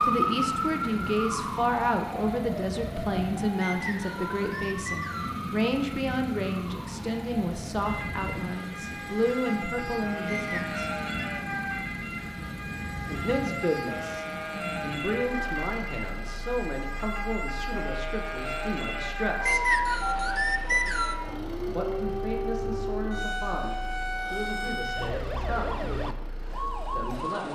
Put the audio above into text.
To the eastward you gaze far out over the desert plains and mountains of the Great Basin, range beyond range extending with soft outlines, blue and purple in the distance. In his goodness, in bringing to my hands so many comfortable and suitable scriptures in my distress. What can faintness and soreness afford? Who will do this day at the time? Then to let me